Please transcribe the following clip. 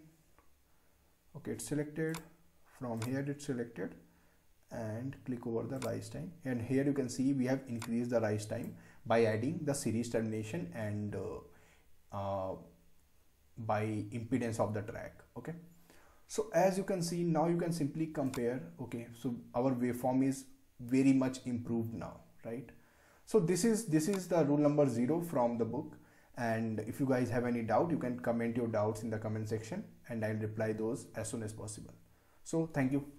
Okay, it's selected. From here it's selected, and click over the rise time, and here you can see we have increased the rise time by adding the series termination and by impedance of the track. Okay, so as you can see, now you can simply compare. Okay, so our waveform is very much improved now, right? So this is the rule number 0 from the book, and if you guys have any doubt, you can comment your doubts in the comment section and I'll reply those as soon as possible. So thank you.